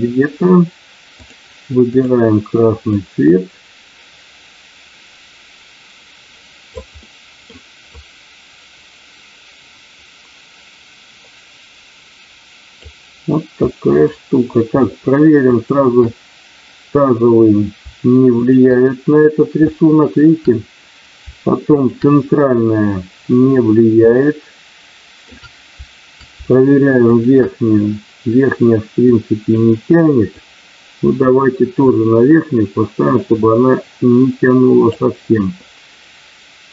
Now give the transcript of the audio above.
цвета. Выбираем красный цвет. Вот такая штука. Так, проверим сразу. Тазовый не влияет на этот рисунок, видите? Потом центральная не влияет. Проверяем верхнюю. Верхняя в принципе не тянет. Ну давайте тоже на верхнюю поставим, чтобы она не тянула совсем.